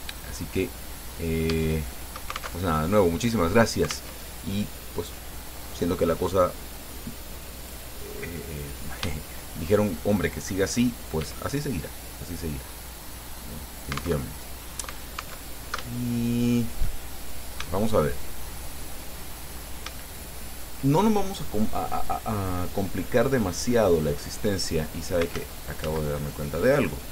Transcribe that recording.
Así que pues nada, de nuevo muchísimas gracias. Y pues siendo que la cosa dijeron, hombre, que siga así, pues así seguirá, definitivamente. Y vamos a ver, no nos vamos a complicar demasiado la existencia. Y sabe que acabo de darme cuenta de algo.